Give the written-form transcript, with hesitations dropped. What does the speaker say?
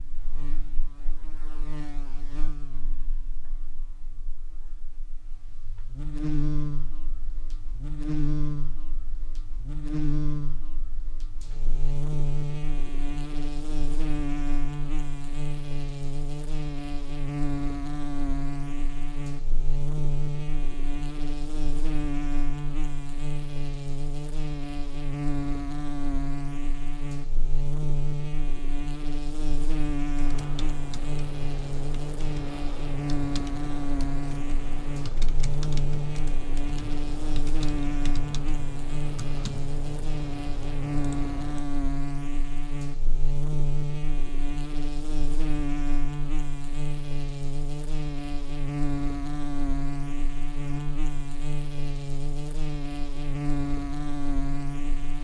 (no speech)